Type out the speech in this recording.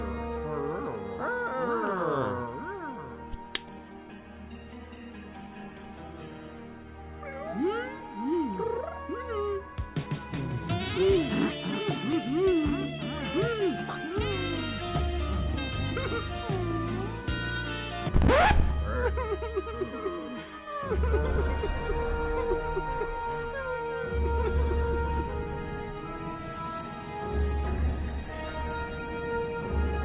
(no speech)